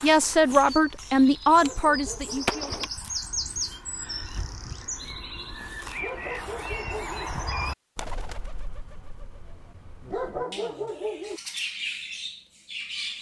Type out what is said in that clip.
Yes, said Robert, and the odd part is that you feel...